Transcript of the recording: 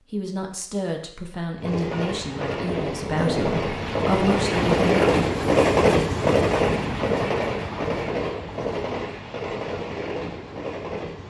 He was not stirred to profound indignation by the evils about him, of which they were